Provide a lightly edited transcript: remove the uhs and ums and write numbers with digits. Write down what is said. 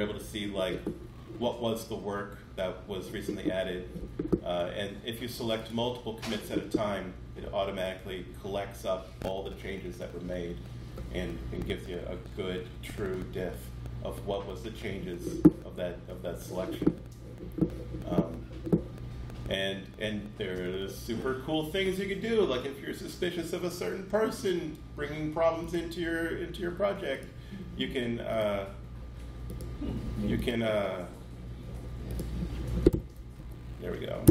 able to see like what was the work that was recently added, and if you select multiple commits at a time, it automatically collects up all the changes that were made and gives you a good, true diff of what was the changes of that selection. And there's super cool things you can do, like if you're suspicious of a certain person bringing problems into your project, you can there we go.